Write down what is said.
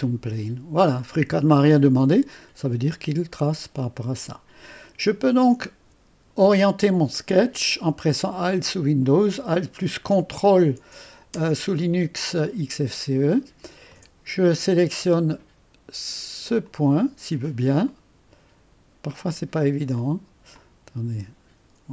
Tom Plain. Voilà, Fricade m'a rien demandé, ça veut dire qu'il trace par rapport à ça. Je peux donc orienter mon sketch en pressant Alt sous Windows, Alt plus CTRL sous Linux XFCE. Je sélectionne ce point, s'il veut bien. Parfois, c'est pas évident. Hein. Attendez.